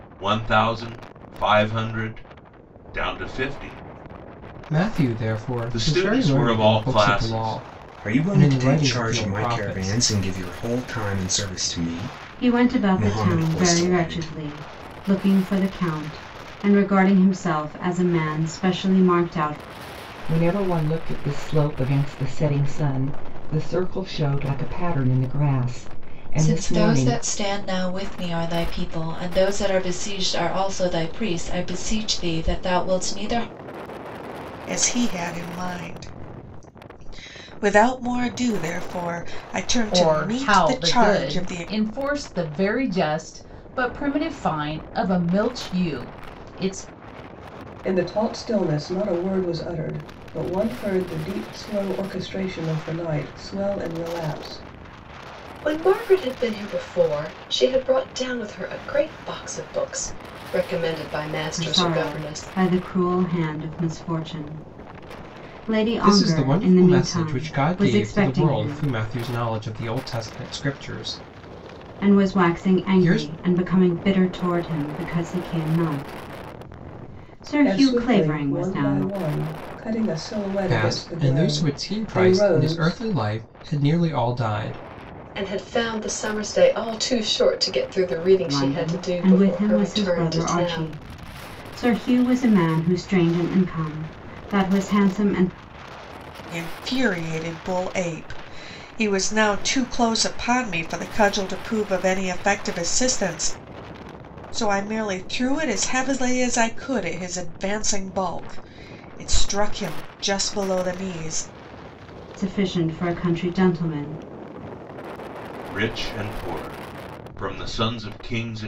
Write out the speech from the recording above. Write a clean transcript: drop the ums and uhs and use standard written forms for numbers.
1,000, 500, down to 50. Matthew, therefore, the students were of all classes. Are you going to take charge of my caravans and give your whole time and service to me? He went about the town very wretchedly, looking for the Count, and regarding himself as a man specially marked out. Whenever one looked at this slope against the setting sun, the circle showed like a pattern in the grass. And since those that stand now with me are thy people, and those that are besieged are also thy priests, I beseech thee that thou wilt neither, as he had in mind. Without more ado, therefore, I turn to meet the charge of the... enforce the very just but primitive fine of a milch ewe. It's... In the taut stillness not a word was uttered, but one heard the deep, slow orchestration of the night swell and relapse. When Margaret had been here before, she had brought down with her a great box of books, recommended by masters or governess. By the cruel hand of misfortune. Lady Ongar, this is the wonderful message which God gave to the world through Matthew's knowledge of the Old Testament scriptures. And was waxing angry and becoming bitter toward him because he came not. Sir Hugh Clavering was now cutting a silhouette against the and those who had seen Christ in his earthly life had nearly all died. And had found the summer's day all too short to get through the reading she had to do before her return to town. Sir Hugh was a man who strained an income. That was handsome and infuriated Bull Ape. He was now too close upon me for the cudgel to prove of any effective assistance, so I merely threw it as heavily as I could at his advancing bulk. It struck him just below the knees. Sufficient for a country gentleman. Rich and poor, from the sons of kings